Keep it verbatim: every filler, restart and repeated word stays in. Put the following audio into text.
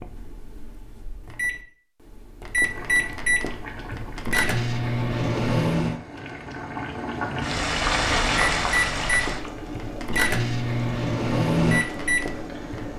(no speech)